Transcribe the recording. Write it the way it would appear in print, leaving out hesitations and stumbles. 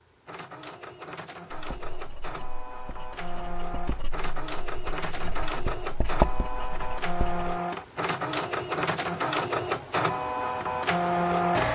(no speech)